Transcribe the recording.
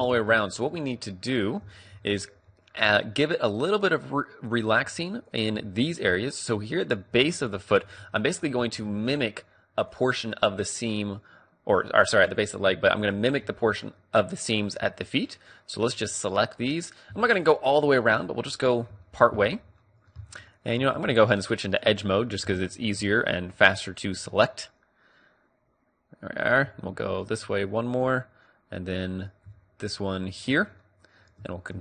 all the way around. So what we need to do is give it a little bit of relaxing in these areas. So here at the base of the foot, I'm basically going to mimic a portion of the seam, or sorry, at the base of the leg, but I'm going to mimic the portion of the seams at the feet. So let's just select these. I'm not going to go all the way around, but we'll just go part way. And you know, I'm going to go ahead and switch into edge mode just because it's easier and faster to select. There we are. We'll go this way one more, and then this one here, and we'll